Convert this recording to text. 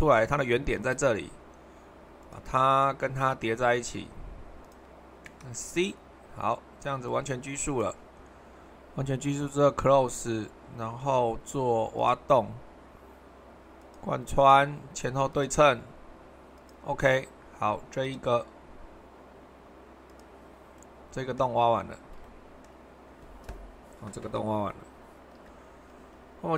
出来，它的原点在这里，把它跟它叠在一起。C 好，这样子完全拘束了。完全拘束之后 close， 然后做挖洞、贯穿、前后对称。OK， 好，这个洞挖完了。这个洞挖完了。